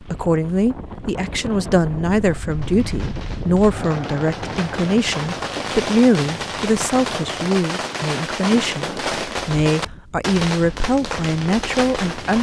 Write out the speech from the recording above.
Accordingly, the action was done neither from duty nor from direct inclination, but merely with a selfish view and inclination, nay, are even repelled by a natural and